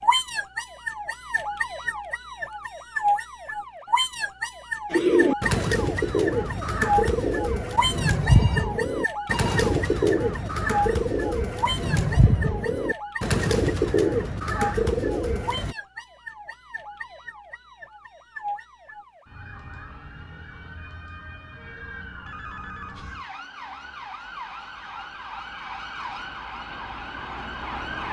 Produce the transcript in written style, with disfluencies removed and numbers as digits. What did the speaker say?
(no speech)